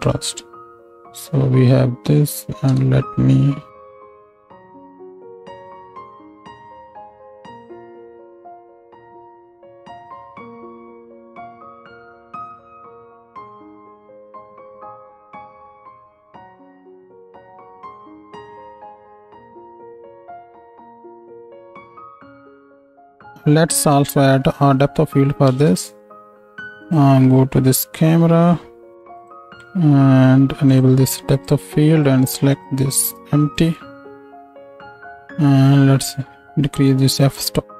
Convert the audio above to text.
contrast. So we have this, and let me let's also add a depth of field for this. Go to this camera and enable this depth of field and select this empty, and let's decrease this f-stop.